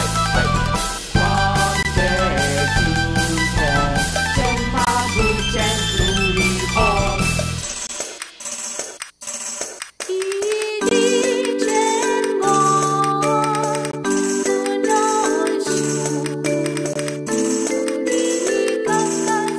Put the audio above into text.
(no speech)